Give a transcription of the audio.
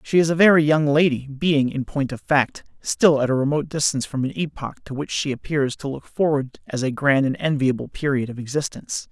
She is a very young lady, being, in point of fact, still at a remote distance from an epoch to which she appears to look forward as a grand and enviable period of existence.